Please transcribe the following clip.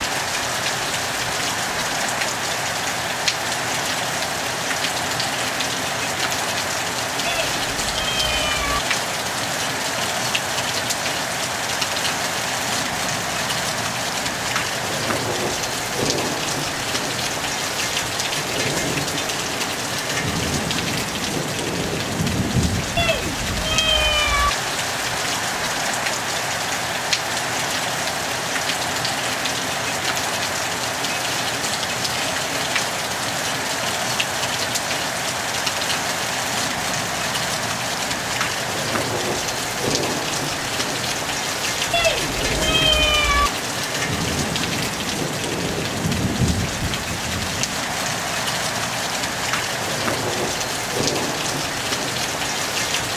(no speech)